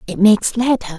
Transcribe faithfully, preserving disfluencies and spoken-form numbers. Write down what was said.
It makes leather.